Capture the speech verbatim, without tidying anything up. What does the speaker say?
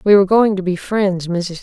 We were going to be friends, Missus